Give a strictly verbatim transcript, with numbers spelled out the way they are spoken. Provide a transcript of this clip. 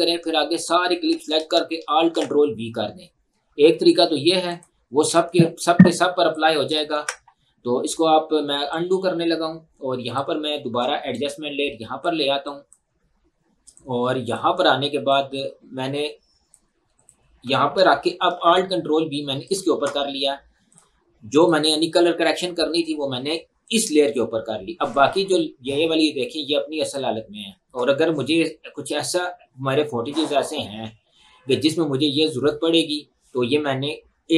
करें, फिर आगे सारी क्लिप सेलेक्ट करके आल्ट कंट्रोल वी कर दें। एक तरीका तो ये है, वो सब के सब के सब पर अप्लाई हो जाएगा। तो इसको आप मैं अनडू करने लगा हूँ और यहाँ पर मैं दोबारा एडजस्टमेंट लेयर यहाँ पर ले आता हूँ और यहाँ पर आने के बाद मैंने यहाँ पर आके अब आल्ट कंट्रोल वी मैंने इसके ऊपर कर लिया। जो मैंने यानी कलर करेक्शन करनी थी वो मैंने इस लेयर के ऊपर कर ली। अब बाकी जो ये वाली देखें ये अपनी असल हालत में है। और अगर मुझे कुछ ऐसा हमारे फोटेजेस ऐसे हैं कि जिसमें मुझे ये ज़रूरत पड़ेगी तो ये मैंने